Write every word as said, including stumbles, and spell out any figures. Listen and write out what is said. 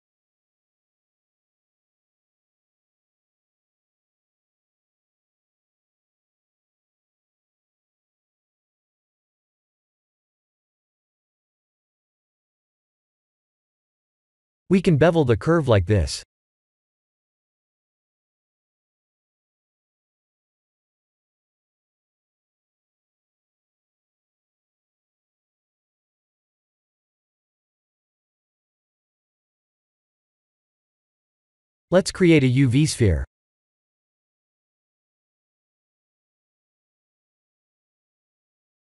We can bevel the curve like this. Let's create a U V sphere.